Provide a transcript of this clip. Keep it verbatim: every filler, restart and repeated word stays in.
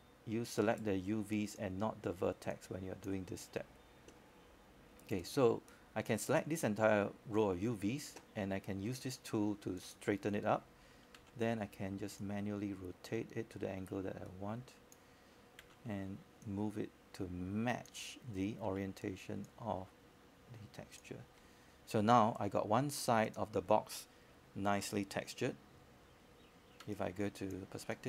you select the U Vs and not the vertex when you're doing this step. Okay, so I can select this entire row of U Vs and I can use this tool to straighten it up. Then I can just manually rotate it to the angle that I want and move it to match the orientation of the texture. So now I got one side of the box nicely textured. If I go to perspective